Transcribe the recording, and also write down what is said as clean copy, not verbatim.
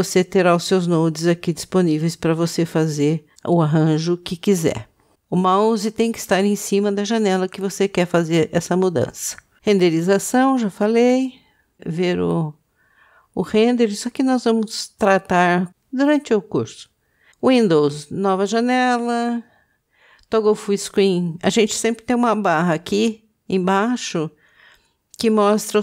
você terá os seus nodes aqui disponíveis para você fazer o arranjo que quiser. O mouse tem que estar em cima da janela que você quer fazer essa mudança. Renderização, já falei. Ver o render, isso aqui nós vamos tratar durante o curso. Windows, nova janela. Toggle Full Screen. A gente sempre tem uma barra aqui embaixo que mostra